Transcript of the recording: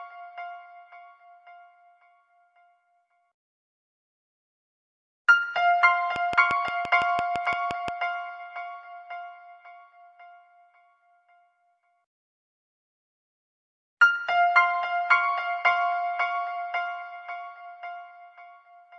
(no speech)